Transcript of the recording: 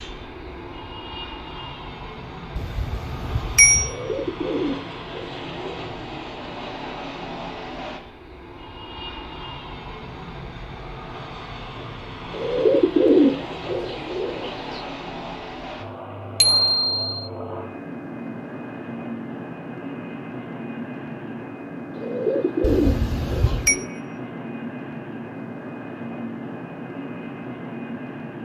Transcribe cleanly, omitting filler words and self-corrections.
(no speech)